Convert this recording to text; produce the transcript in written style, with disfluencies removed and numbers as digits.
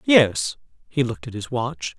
Yes. He looked at his watch.